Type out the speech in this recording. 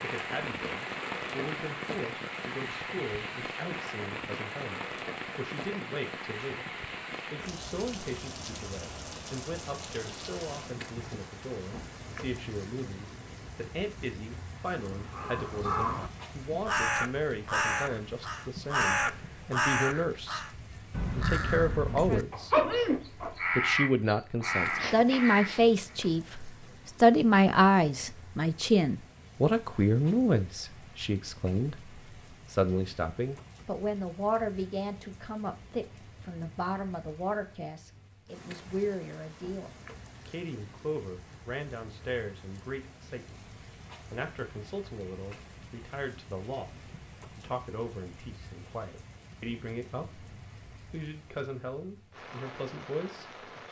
If it hadn't been, it would have been foolish to go to school without seeing Cousin Helen, so she didn't wait till later. They grew so impatient to keep away, and went upstairs so often to listen at the door, to see if she were moving, that Aunt Izzie finally had to order them up. She wanted to marry Cousin Helen just the same, and be her nurse, and take care of her always, but she would not consent. Study my face, Chief. Study my eyes, my chin. What a queer noise, she exclaimed, suddenly stopping. But when the water began to come up thick from the bottom of the water cask, it was wearier a deal. Katy and Clover ran downstairs in great excitement, and after consulting a little, retired to the loft to talk it over in peace and quiet. "Katy bring it up?" pleaded Cousin Helen, in her pleasant voice.